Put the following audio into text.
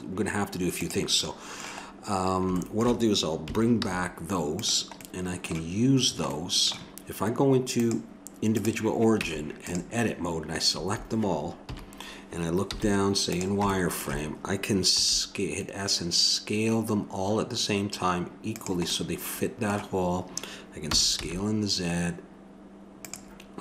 I'm going to have to do a few things. So what I'll do is I'll bring back those, and I can use those. If I go into individual origin and edit mode and I select them all, and I look down, say in wireframe, I can hit S and scale them all at the same time equally so they fit that hole. I can scale in the Z.